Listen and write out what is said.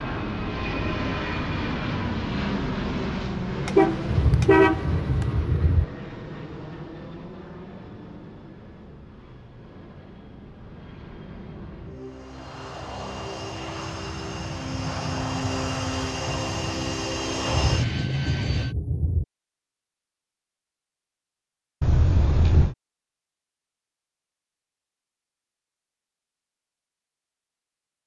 (no speech)